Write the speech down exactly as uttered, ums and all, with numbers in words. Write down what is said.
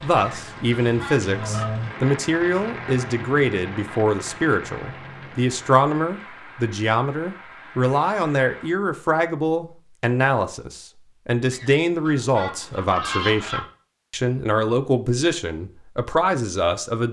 Thus, even in physics, the material is degraded before the spiritual. The astronomer, the geometer, rely on their irrefragable analysis and disdain the results of observation. In our local position apprises us of a